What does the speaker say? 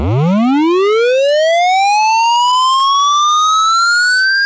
(no speech)